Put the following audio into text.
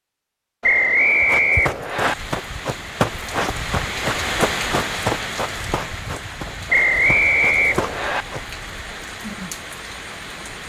(no speech)